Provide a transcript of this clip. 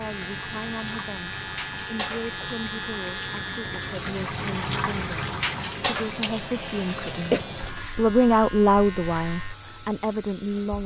Mary reclined on her bench, in great clumsy doors, as people sit near strange strangers, to give her her 50 crowns, blubbering out loud the while, and evidently longing